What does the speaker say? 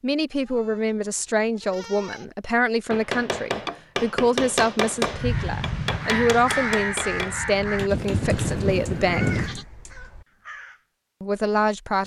Many people remembered a strange old woman, apparently from the country, who called herself Mrs. Pegler, and who had often been seen standing looking fixedly at the bank, with a large part